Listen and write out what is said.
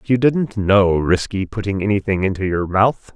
You didn't know risky putting anything into your mouth?